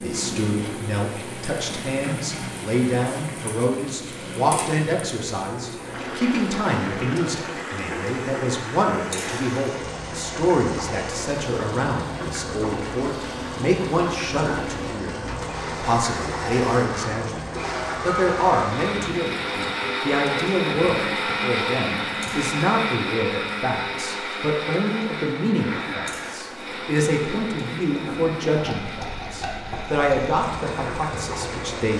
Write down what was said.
They stood, knelt, touched hands, lay down, arose, walked and exercised, keeping time with the music in a way that was wonderful to behold. The stories that center around this old fort make one shudder to hear. Possibly they are exaggerated, but there are many today. The ideal world for them is not a world of facts, but only of the meaning of facts. It is a point of view for judging facts, that I adopt the hypothesis which they